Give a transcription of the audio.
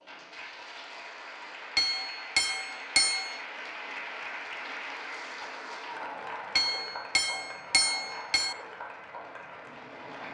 (no speech)